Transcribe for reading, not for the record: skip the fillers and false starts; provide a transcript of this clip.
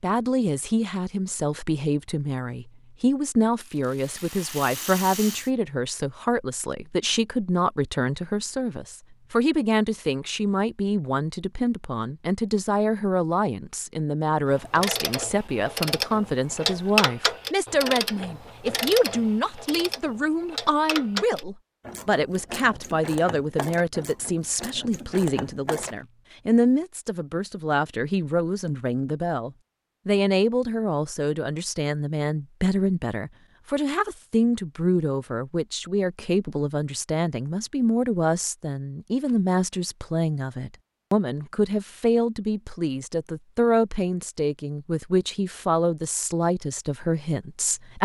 Badly as he had himself behaved to Mary, he was now furious with his wife for having treated her so heartlessly that she could not return to her service, for he began to think she might be one to depend upon and to desire her alliance in the matter of ousting Sepia from the confidence of his wife. "Mr. Redmayne, if you do not leave the room, I will." But it was capped by the other with a narrative that seemed specially pleasing to the listener. In the midst of a burst of laughter, he rose and rang the bell. They enabled her also to understand the man better and better, for to have a thing to brood over which we are capable of understanding must be more to us than even the master's playing of it. Woman could have failed to be pleased at the thorough painstaking with which he followed the slightest of her hints.